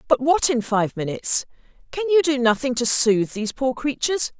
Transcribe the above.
But what in 5 minutes? Can you do nothing to soothe these poor creatures?